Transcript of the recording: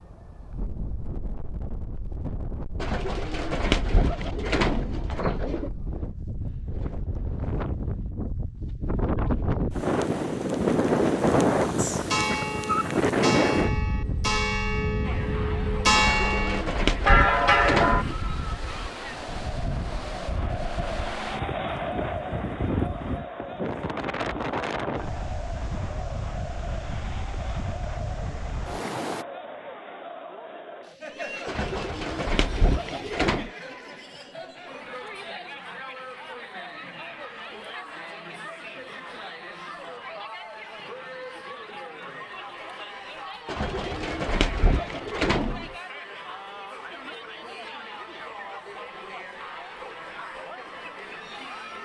(no speech)